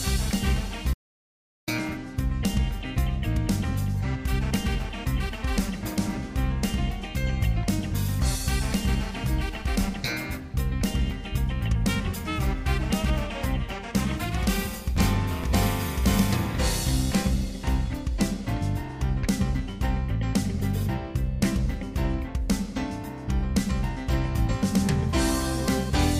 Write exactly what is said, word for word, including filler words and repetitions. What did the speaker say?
(no speech)